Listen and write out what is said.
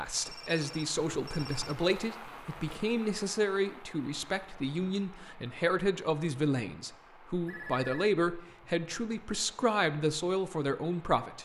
As the social tempest ablated, it became necessary to respect the union and heritage of these villeins, who, by their labor, had truly prescribed the soil for their own profit.